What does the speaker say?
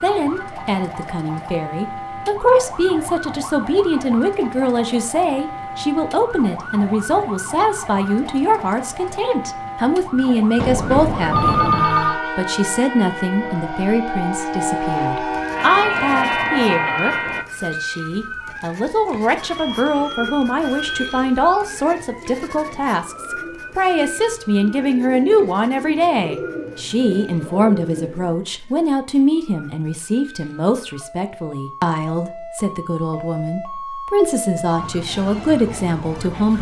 Then, added the cunning fairy, of course, being such a disobedient and wicked girl as you say, she will open it, and the result will satisfy you to your heart's content. Come with me and make us both happy. But she said nothing, and the fairy prince disappeared. I have here, said she, a little wretch of a girl for whom I wish to find all sorts of difficult tasks. Pray assist me in giving her a new one every day. She, informed of his approach, went out to meet him and received him most respectfully. Child, said the good old woman, princesses ought to show a good example to humble